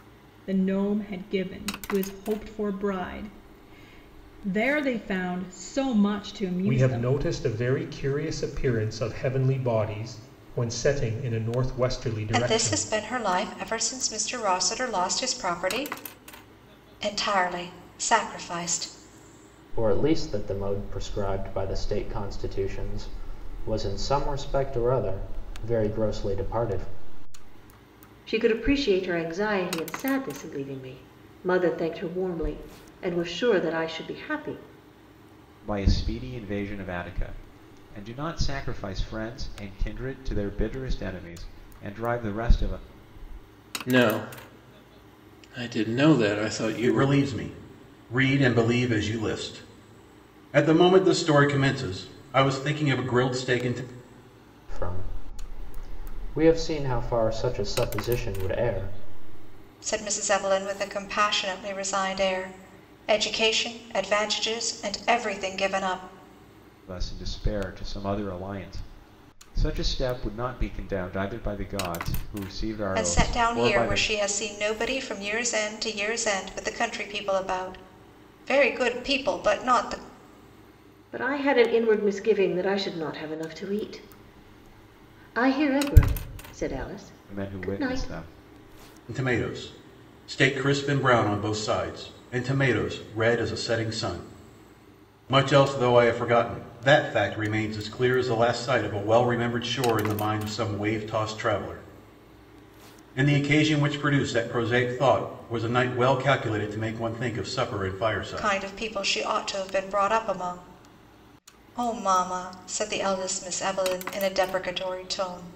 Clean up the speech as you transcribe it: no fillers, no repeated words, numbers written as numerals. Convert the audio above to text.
the gnome had given to his hoped-for bride. There they found so much to amuse them. We have noticed a very curious appearance of heavenly bodies when setting in a northwesterly direction. And this has been her life ever since Mr. Rossiter lost his property? Entirely sacrificed. Or at least that the mode prescribed by the state constitutions was in some respect or other very grossly departed. She could appreciate her anxiety and sadness in leaving me. Mother thanked her warmly, and was sure that I should be happy. By a speedy invasion of Attica. And do not sacrifice friends and kindred to their bitterest enemies, and drive the rest of them. No. I didn't know that. I thought you were... It relieves me. Read and believe as you list. At the moment the story commences, I was thinking of a grilled steak and... We have seen how far such a supposition would err, said Mrs. Evelyn with a compassionately resigned air. Education, advantages, and everything given up. Thus in despair to some other alliance. Such a step would not be condemned either by the gods, who received our oaths, and set down here where she has seen nobody from year's end to year's end with the country people about. Very good people, but not the... But I had an inward misgiving that I should not have enough to eat. I hear Edward, said Alice. The men who witnessed them. And tomatoes. Steak crisp and brown on both sides, and tomatoes red as a setting sun. Much else, though, I have forgotten. That fact remains as clear as the last sight of a well-remembered shore in the mind of some wave-tossed traveler. And the occasion which produced that prosaic thought was a night well calculated to make one think of supper and fireside. Kind of people she ought to have been brought up among. Oh, Mamma, said the eldest Miss Evelyn in a deprecatory tone.